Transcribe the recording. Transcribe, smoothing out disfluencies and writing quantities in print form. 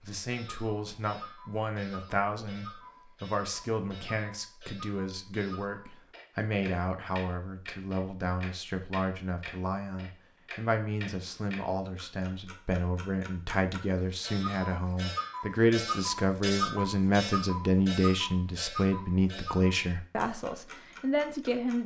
the same tools, not 1 in 1,000 of our skilled mechanics could do as good work. I made out, however, to level down a strip large enough to lie on, and by means of slim alder stems bent over it and tied together soon had a home. The greatest discovery was in methods of denudation displayed beneath the glacier. Vassals, and then to get him